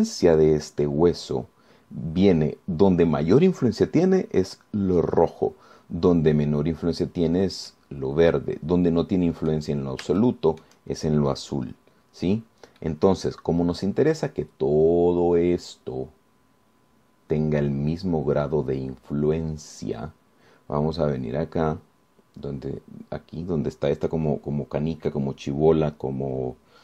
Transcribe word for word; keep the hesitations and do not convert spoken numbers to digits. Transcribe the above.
de este hueso viene, donde mayor influencia tiene es lo rojo, donde menor influencia tiene es lo verde, donde no tiene influencia en lo absoluto es en lo azul, ¿sí? Entonces, como nos interesa que todo esto tenga el mismo grado de influencia, vamos a venir acá, donde, aquí donde está esta como, como canica, como chibola, como